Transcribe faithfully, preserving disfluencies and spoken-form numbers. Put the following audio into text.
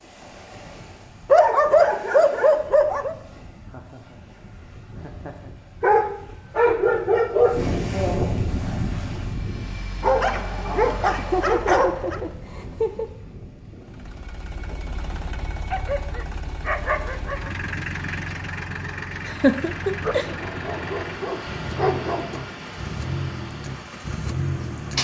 (no speech)